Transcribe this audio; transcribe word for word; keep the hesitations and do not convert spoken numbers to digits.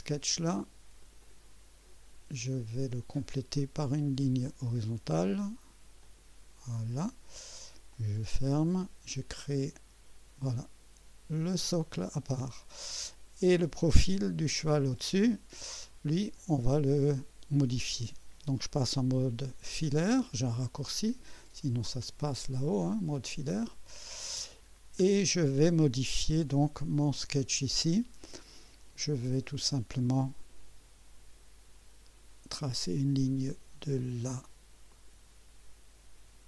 sketch là, je vais le compléter par une ligne horizontale. Voilà, je ferme, je crée voilà le socle à part. Et le profil du cheval au-dessus, lui, on va le modifier. Donc je passe en mode filaire, j'ai un raccourci, sinon ça se passe là-haut, hein, mode filaire. Et je vais modifier donc mon sketch ici. Je vais tout simplement tracer une ligne de là